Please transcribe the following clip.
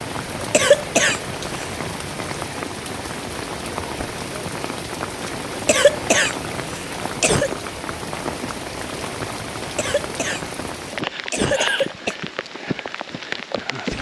(no speech)